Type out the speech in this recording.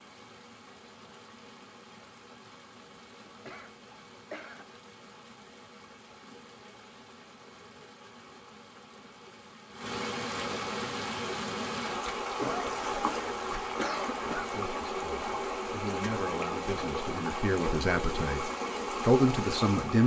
He will never allow business to interfere with his appetite. Told him to the somewhat dim